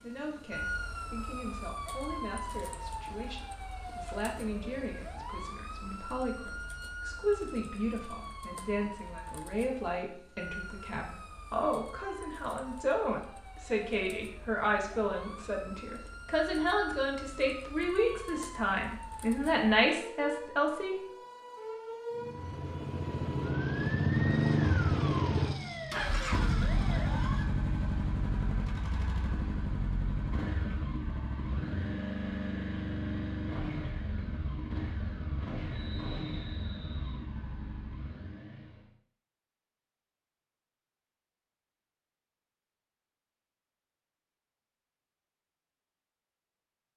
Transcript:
The gnome king, thinking himself fully master of the situation, was laughing and jeering at his prisoners when Polychrome, exquisitely beautiful and dancing like a ray of light, entered the cavern. "Oh, Cousin Helen, don't," said Katie, her eyes filling with sudden tears. "Cousin Helen's going to stay 3 weeks this time. Isn't that nice?" asked Elsie.